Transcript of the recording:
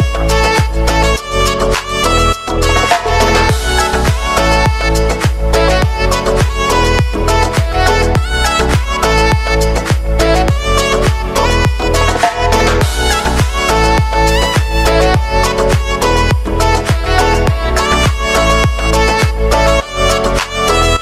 (no speech)